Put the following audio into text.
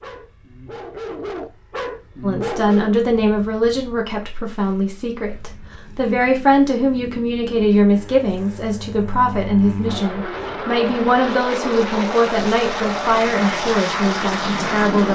done under the name of religion were kept profoundly secret. The very friend to whom you communicated your misgivings as to the prophet and his mission might be one of those who would come forth at night with fire and sword to effect a terrible